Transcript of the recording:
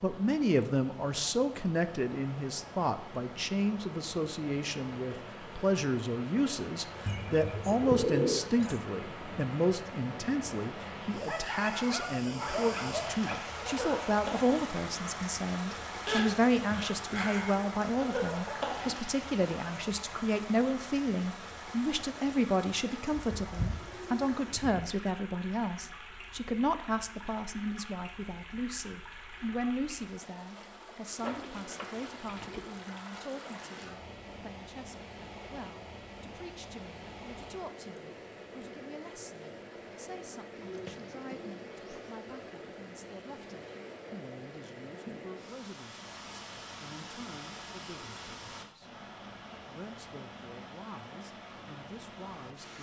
but many of them are so connected in his thought by chains of association with pleasures or uses that almost instinctively and most intensely he attaches an importance to them. She thought that of all the persons concerned, she was very anxious to behave well by all of them, was particularly anxious to create no ill feeling, and wished that everybody should be comfortable and on good terms with everybody else. She could not pass the parson and his wife without Lucy, and when Lucy was there, her son would pass the greater part of the evening in talking to me, playing chess with me. Well, to preach to me, or to talk to me, or to give me a lesson, say something that should drive me to put my back up against Lord Lufton. The land is used for residence lots, and in turn for business purposes. Rents, therefore, rise, and this rise